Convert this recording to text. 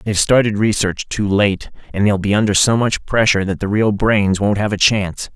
They've started research too late, and they'll be under so much pressure that the real brains won't have a chance.